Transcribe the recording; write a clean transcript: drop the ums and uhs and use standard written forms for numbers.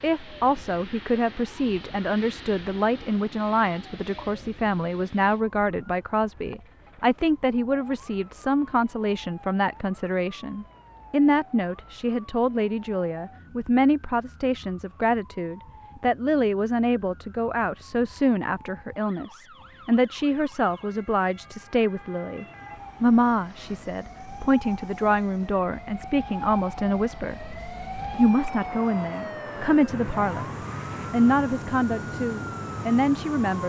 If, also, he could have perceived and understood the light in which an alliance with the De Courcy family was now regarded by Crosbie, I think that he would have received some consolation from that consideration. In that note she had told Lady Julia, with many protestations of gratitude, that Lily was unable to go out so soon after her illness, and that she herself was obliged to stay with Lily. "Mamma," she said, pointing to the drawing room door, and speaking almost in a whisper, "you must not go in there. Come into the parlour. And not of his conduct to—" and then she remembered